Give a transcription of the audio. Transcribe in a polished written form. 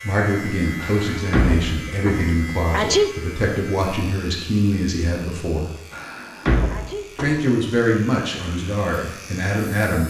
Margaret began a close examination of everything in the closet, Archie? The detective watching her as keenly as he had before. Archie? The stranger was very much on his guard, and Adam